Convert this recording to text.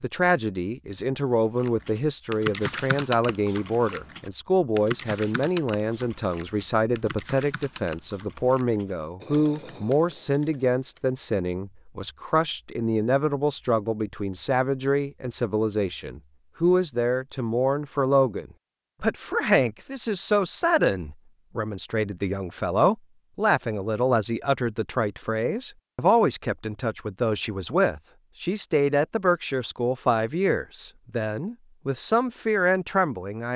The tragedy is interwoven with the history of the Trans-Allegheny border, and schoolboys have in many lands and tongues recited the pathetic defense of the poor Mingo, who, more sinned against than sinning, was crushed in the inevitable struggle between savagery and civilization. Who is there to mourn for Logan? "But Frank, this is so sudden," remonstrated the young fellow, laughing a little as he uttered the trite phrase. "I've always kept in touch with those she was with. She stayed at the Berkshire School 5 years. Then, with some fear and trembling, I